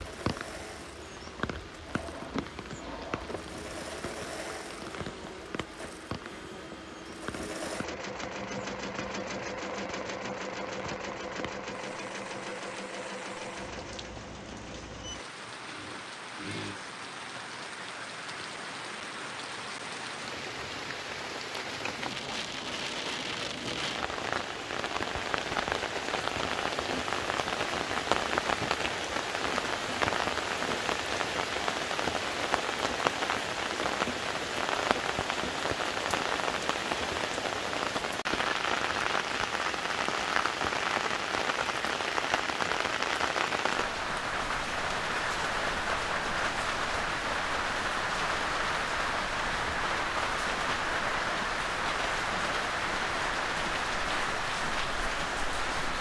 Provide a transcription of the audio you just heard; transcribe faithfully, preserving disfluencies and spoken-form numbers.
(no speech)